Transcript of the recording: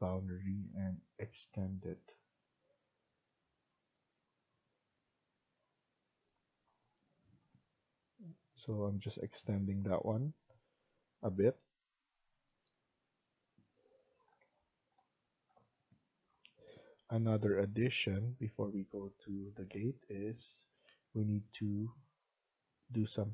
boundary and extend it. So I'm just extending that one a bit. Another addition before we go to the gate is we need to do some